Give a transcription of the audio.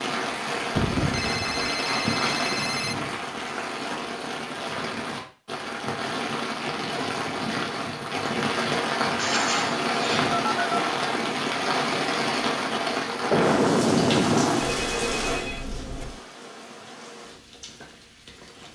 (no speech)